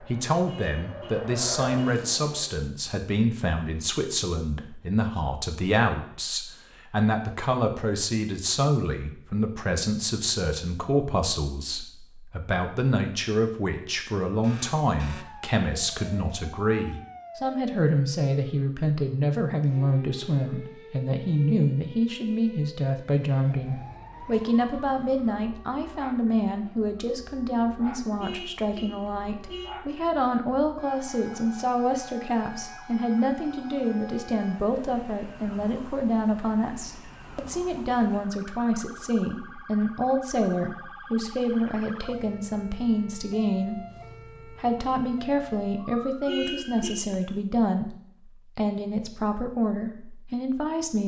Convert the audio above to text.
He told them that this same red substance had been found in Switzerland, in the heart of the Alps, and that the color proceeded solely from the presence of certain corpuscles, about the nature of which for a long time chemists could not agree. Some had heard him say that he repented never having learned to swim, and that he knew that he should meet his death by drowning. Waking up about midnight, I found a man who had just come down from his watch striking a light. We had on oilcloth suits and sou'wester caps, and had nothing to do but to stand bolt upright and let it pour down upon us. I had seen it done once or twice at sea, and an old sailor, whose favor I had taken some pains to gain, had taught me carefully everything which was necessary to be done, and in its proper order, and advised me